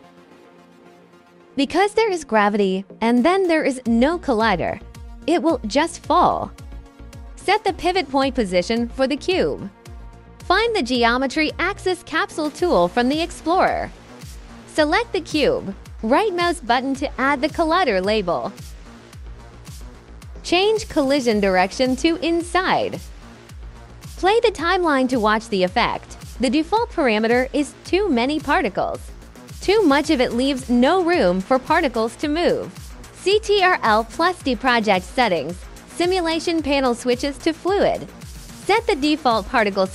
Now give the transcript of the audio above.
Because there is gravity and then there is no collider, it will just fall. Set the pivot point position for the cube. Find the Geometry Axis Capsule tool from the Explorer. Select the cube, right mouse button to add the collider label. Change collision direction to inside. Play the timeline to watch the effect. The default parameter is too many particles. Too much of it leaves no room for particles to move. CTRL plus D project settings. Simulation panel switches to fluid. Set the default particle